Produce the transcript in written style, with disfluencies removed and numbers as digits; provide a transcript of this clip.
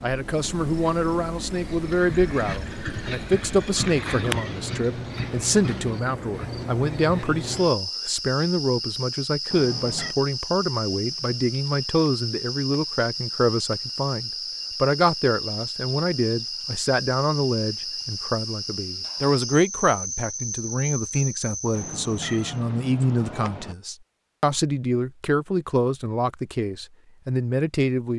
I had a customer who wanted a rattlesnake with a very big rattle, and I fixed up a snake for him on this trip and sent it to him afterward. I went down pretty slow, sparing the rope as much as I could by supporting part of my weight by digging my toes into every little crack and crevice I could find. But I got there at last, and when I did, I sat down on the ledge and cried like a baby. There was a great crowd packed into the ring of the Phoenix Athletic Association on the evening of the contest. The curiosity dealer carefully closed and locked the case, and then meditatively